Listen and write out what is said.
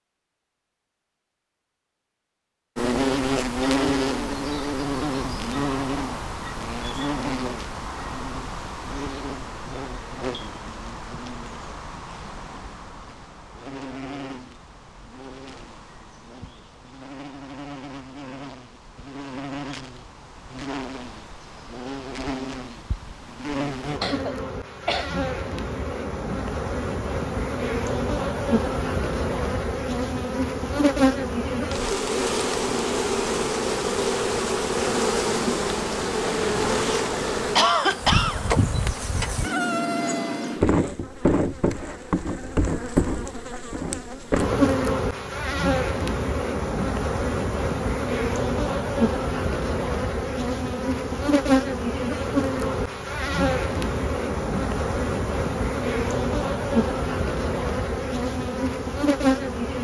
(no speech)